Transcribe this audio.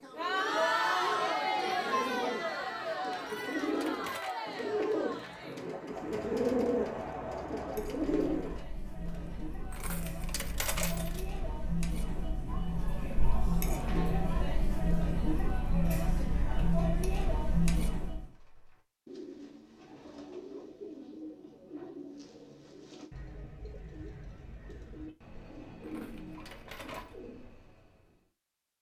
(no speech)